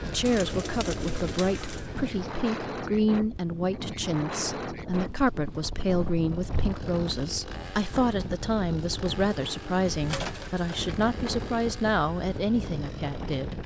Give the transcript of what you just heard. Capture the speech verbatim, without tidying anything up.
The chairs were covered with the bright, pretty pink, green, and white chintz, and the carpet was pale green with pink roses. I thought at the time this was rather surprising, but I should not be surprised now at anything a cat did.